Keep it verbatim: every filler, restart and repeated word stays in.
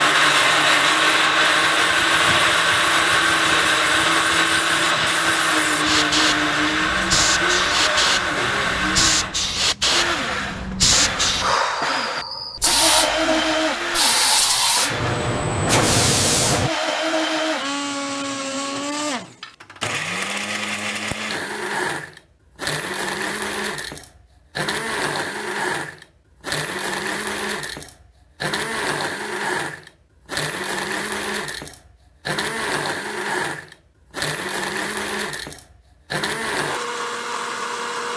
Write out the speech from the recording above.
(no speech)